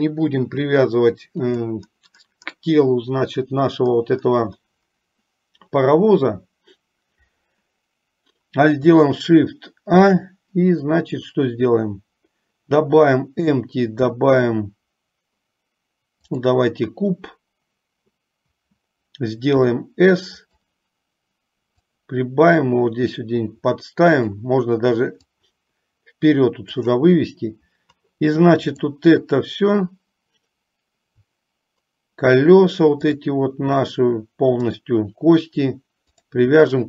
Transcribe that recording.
не будем привязывать к телу, значит, нашего вот этого паровоза, а сделаем Shift-A и, значит, что сделаем? Добавим empty, добавим, давайте куб, сделаем S, прибавим его здесь где-нибудь, подставим, можно даже вперед тут сюда вывести. И значит, тут это все, колеса вот эти вот наши полностью, кости привяжем